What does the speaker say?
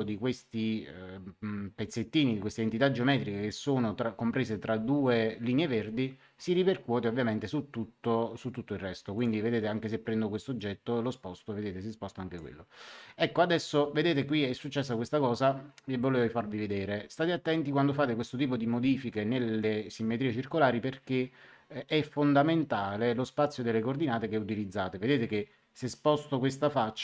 di questi pezzettini, di queste entità geometriche che sono comprese tra due linee verdi, si ripercuote ovviamente su tutto il resto. Quindi vedete, anche se prendo questo oggetto, lo sposto, vedete, si sposta anche quello. Ecco, adesso vedete qui è successa questa cosa, vi volevo farvi vedere. State attenti quando fate questo tipo di modifiche nelle simmetrie circolari, perché è fondamentale lo spazio delle coordinate che utilizzate. Vedete che se sposto questa faccia